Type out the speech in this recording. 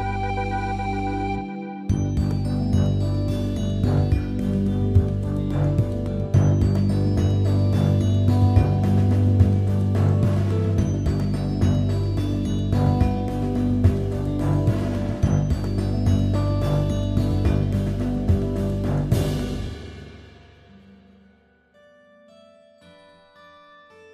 (no speech)